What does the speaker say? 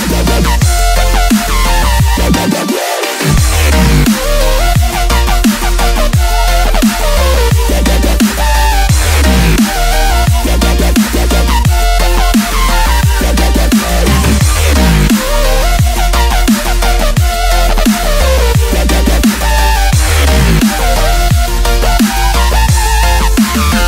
(no speech)